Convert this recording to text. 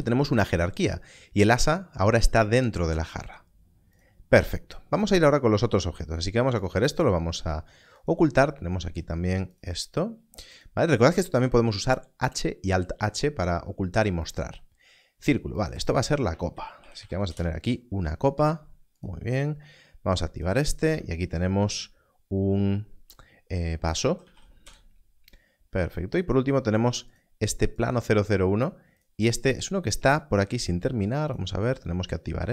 tenemos una jerarquía y el asa ahora está dentro de la jarra. Perfecto. Vamos a ir ahora con los otros objetos. Así que vamos a coger esto, lo vamos a ocultar. Tenemos aquí también esto. ¿Vale? Recordad que esto también podemos usar H y Alt H para ocultar y mostrar. Círculo, vale, esto va a ser la copa. Así que vamos a tener aquí una copa. Muy bien. Vamos a activar este y aquí tenemos un paso. Perfecto. Y por último tenemos este plano 001 y este es uno que está por aquí sin terminar. Vamos a ver, tenemos que activar